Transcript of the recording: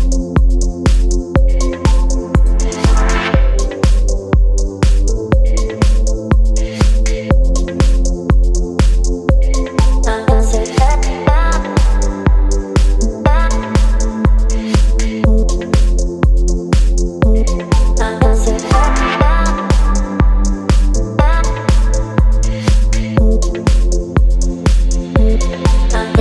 (no speech)